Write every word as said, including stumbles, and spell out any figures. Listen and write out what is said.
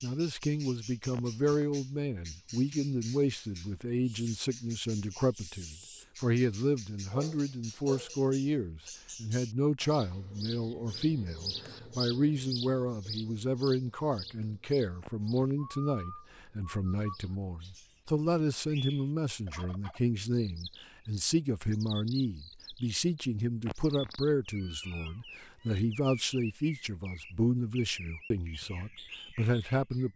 Now this king was become a very old man, weakened and wasted with age and sickness and decrepitude, for he had lived an hundred and fourscore years, and had no child, male or female, by reason whereof he was ever in cark and care from morning to night, and from night to morn. So let us send him a messenger in the king's name, and seek of him our need, beseeching him to put up prayer to his Lord, that he vouchsafe each of us boon of issue, thing he sought, but had happened